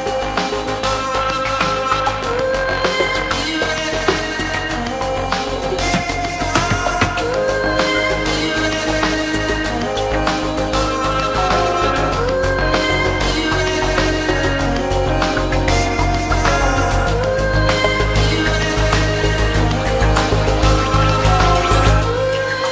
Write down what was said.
(no speech)